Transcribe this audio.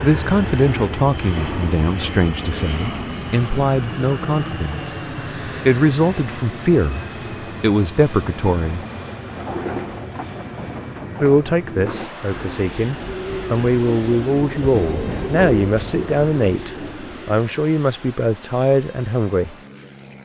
This confidential talking, madame, strange to say, implied no confidence. It resulted from fear. It was deprecatory. "We will take this, O Kosekin, and we will reward you all. Now you must sit down and eat. I am sure you must be both tired and hungry."